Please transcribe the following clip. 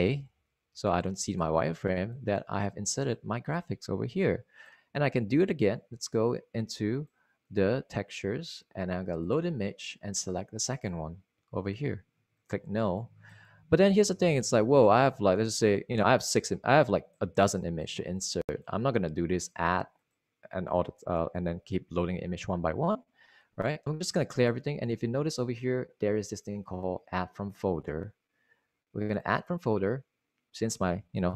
so I don't see my wireframe, that I have inserted my graphics over here. And I can do it again. Let's go into the textures, and I'm gonna load image and select the second one over here. Click no. But then here's the thing, it's like, whoa, I have like, let's say, you know, I have like a dozen images to insert. I'm not gonna do this add and then keep loading image one by one, right? I'm just gonna clear everything. And if you notice over here, there is this thing called add from folder. We're gonna add from folder. Since my, you know,